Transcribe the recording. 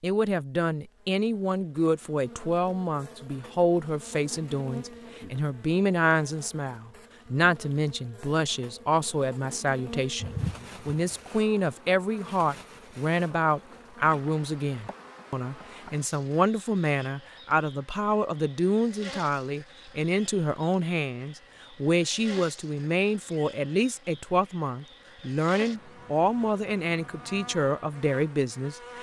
It would have done anyone good for a 12 months to behold her face and doings, and her beaming eyes and smile, not to mention blushes also at my salutation, when this queen of every heart ran about our rooms again, in some wonderful manner, out of the power of the Doones entirely, and into her own hands, where she was to remain for at least a 12th month, learning all Mother and Annie could teach her of dairy business,